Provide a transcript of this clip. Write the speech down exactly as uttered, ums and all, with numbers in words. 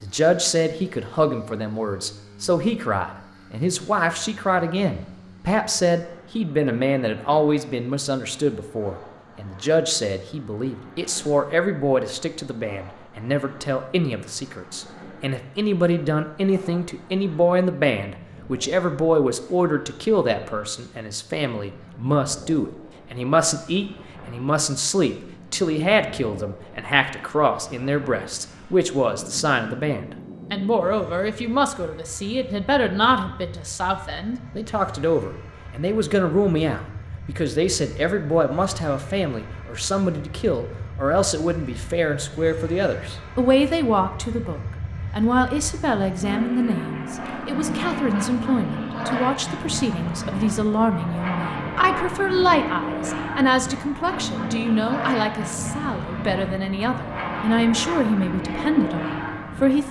The judge said he could hug him for them words, so he cried, and his wife, she cried again. Pap said he'd been a man that had always been misunderstood before, and the judge said he believed it. It swore every boy to stick to the band and never tell any of the secrets. And if anybody done anything to any boy in the band, whichever boy was ordered to kill that person and his family must do it. And he mustn't eat and he mustn't sleep till he had killed them and hacked a cross in their breasts, which was the sign of the band. And moreover, if you must go to the sea, it had better not have been to Southend. They talked it over, and they was gonna rule me out, because they said every boy must have a family or somebody to kill, or else it wouldn't be fair and square for the others. Away they walked to the book, and while Isabella examined the names, it was Catherine's employment to watch the proceedings of these alarming young men. I prefer light eyes, and as to complexion, do you know, I like a sallow better than any other, and I am sure he may be depended on, for he